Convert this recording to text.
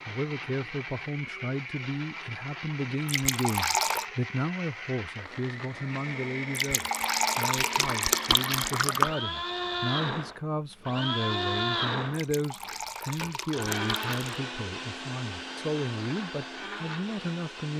However careful Pahom tried to be, it happened again and again, that now a horse of his got among the lady's eggs, now a cow strayed into her garden, now his calves found their way into her meadows, and he always had to pay a fine. Sowing reed, but had not enough to